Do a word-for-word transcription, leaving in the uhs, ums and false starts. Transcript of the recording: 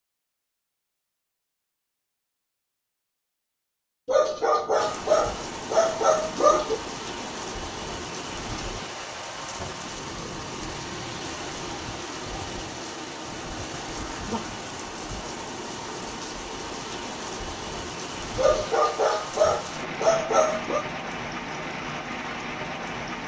(no speech)